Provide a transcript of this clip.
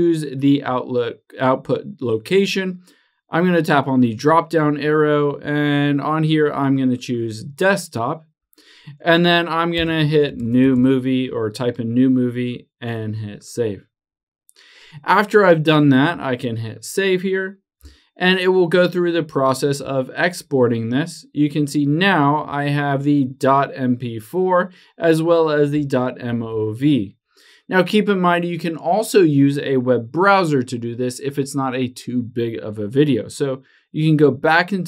choose the output location. I'm going to tap on the drop down arrow, and on here I'm going to choose desktop, and then I'm going to hit new movie or type in new movie and hit save. After I've done that, I can hit save here, and it will go through the process of exporting this. You can see now I have the .mp4 as well as the .mov. Now keep in mind, you can also use a web browser to do this if it's not too big of a video. So you can go back into